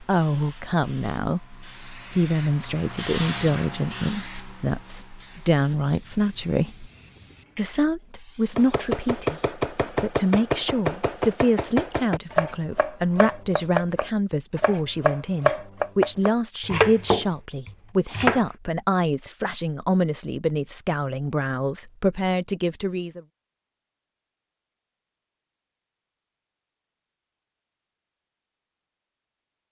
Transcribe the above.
Oh, come now, he remonstrated indulgently. That's downright flattery. The sound was not repeated, but to make sure, Sophia slipped out of her cloak and wrapped it around the canvas before she went in, which last she did sharply, with head up and eyes flashing ominously beneath scowling brows, prepared to give Teresa